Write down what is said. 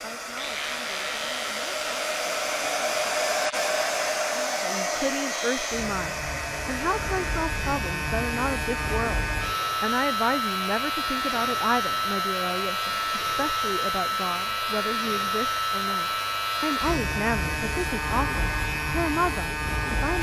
Pitying earthly mind, and how can I solve problems that are not of this world? And I advise you never to think about it either, my dear Alyosha, especially about God, whether he exists or not. I am always manly, but this is awful. Karamazov, if I am